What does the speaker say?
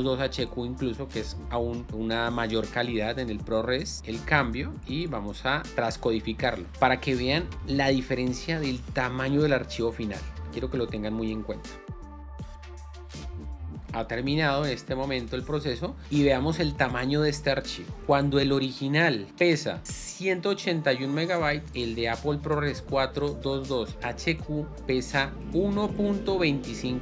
2HQ incluso, que es aún una mayor calidad en el ProRes, el cambio, y vamos a transcodificarlo para que vean la diferencia del tamaño del archivo final. Quiero que lo tengan muy en cuenta. Ha terminado en este momento el proceso y veamos el tamaño de este archivo. Cuando el original pesa 181 MB, el de Apple ProRes 422HQ pesa 1.25